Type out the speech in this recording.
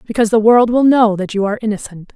because the world will know that you are innocent.